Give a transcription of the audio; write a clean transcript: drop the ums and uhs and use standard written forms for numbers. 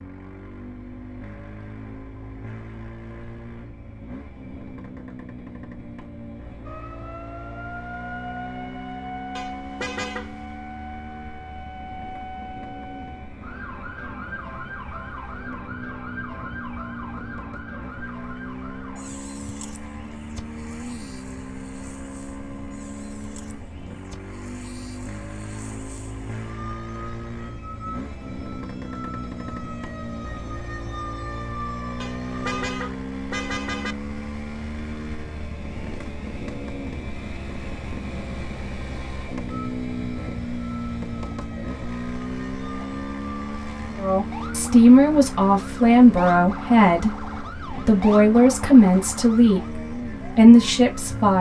Steamer was off Flamborough Head. The boilers commenced to leak, and the ship's fire